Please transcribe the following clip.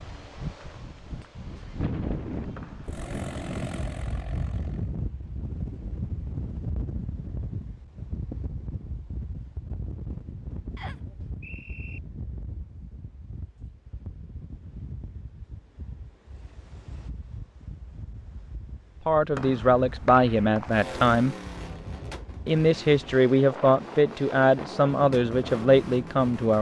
Part of these relics by him at that time. In this history we have thought fit to add some others which have lately come to our